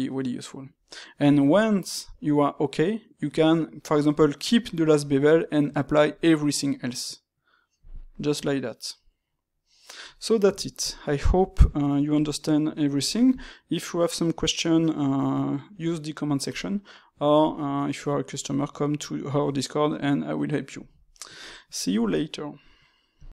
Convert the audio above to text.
really useful. And once you are okay, you can, for example, keep the last bevel and apply everything else. Just like that. So that's it. I hope you understand everything. If you have some question, use the comment section, or if you are a customer, come to our Discord and I will help you. See you later.